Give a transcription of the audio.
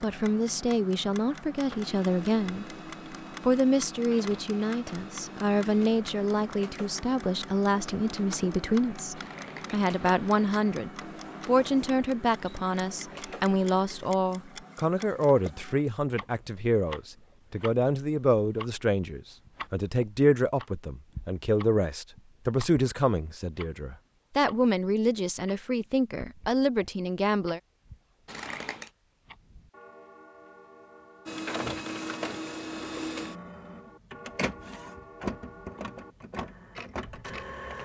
But from this day we shall not forget each other again, for the mysteries which unite us are of a nature likely to establish a lasting intimacy between us. I had about 100. Fortune turned her back upon us, and we lost all. Connachar ordered 300 active heroes to go down to the abode of the strangers, and to take Deirdre up with them, and kill the rest. The pursuit is coming, said Deirdre. That woman, religious and a free thinker, a libertine and gambler.